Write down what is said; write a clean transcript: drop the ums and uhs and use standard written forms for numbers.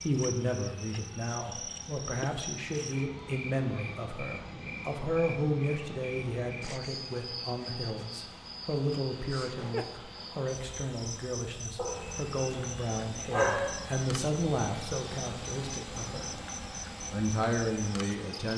He would never read it now, or perhaps he should read it in memory of her whom yesterday he had parted with on the hills, her little Puritan look, her external girlishness, her golden brown hair, and the sudden laugh so characteristic of her. Untiringly attentive.